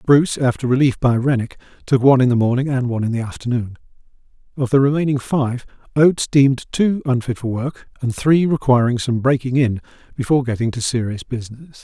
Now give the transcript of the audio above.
Bruce, after relief by Rennick, took 1 in the morning and 1 in the afternoon. Of the remaining 5, Oates deemed 2 unfit for work and 3 requiring some breaking in before getting to serious business.